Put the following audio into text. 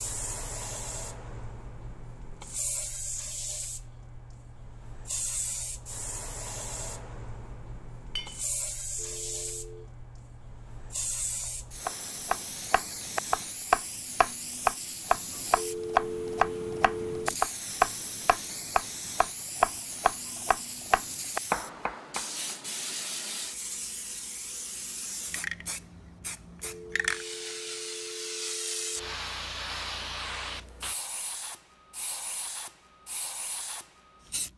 (no speech)